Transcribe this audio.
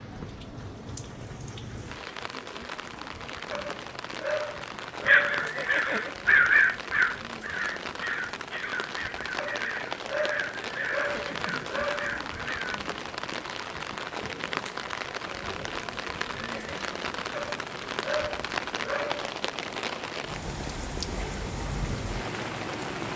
(no speech)